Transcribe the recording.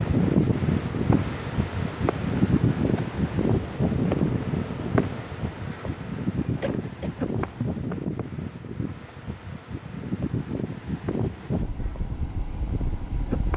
(no speech)